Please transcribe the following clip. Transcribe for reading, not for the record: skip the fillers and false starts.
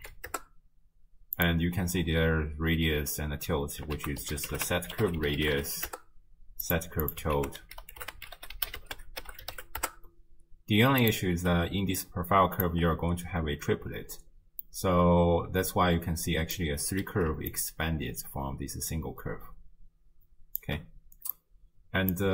And you can see their radius and the tilt, which is just the set curve radius, set curve tilt. The only issue is that in this profile curve, you're going to have a triplet. So that's why you can see actually a 3 curve expanded from this single curve. Okay. And